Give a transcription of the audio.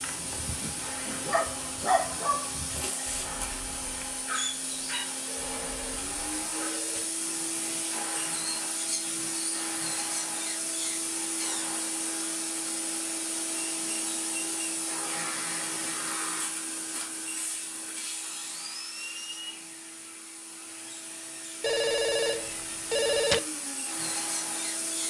(no speech)